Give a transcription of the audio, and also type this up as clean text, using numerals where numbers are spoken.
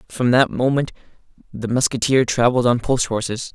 From that moment, the musketeer traveled on post horses.